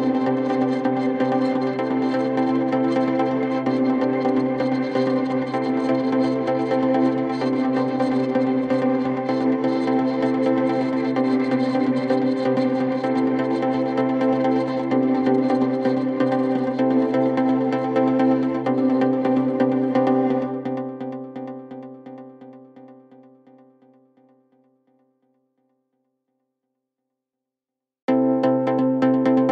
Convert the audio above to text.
(no speech)